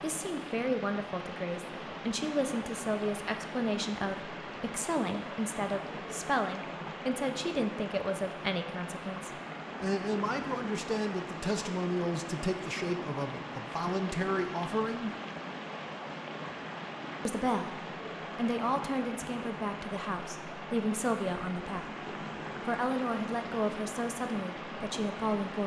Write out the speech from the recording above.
This seemed very wonderful to Grace, and she listened to Sylvia's explanation of excelling instead of spelling, and said she didn't think it was of any consequence. And am I to understand that the testimonials to take the shape of a voluntary offering? It was the bell, and they all turned and scampered back to the house, leaving Sylvia on the path. For Eleanor had let go of her so suddenly that she had fallen forward.